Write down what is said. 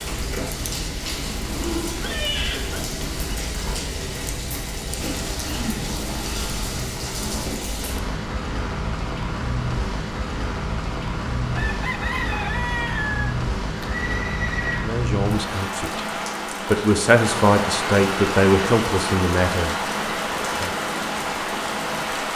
Jean's answered, but was satisfied to state that they were helpless in the matter.